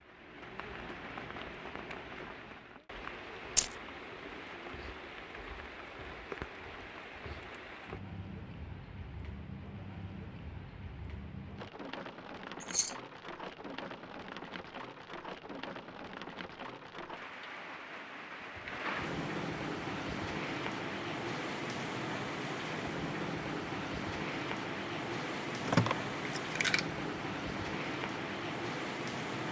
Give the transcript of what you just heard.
(no speech)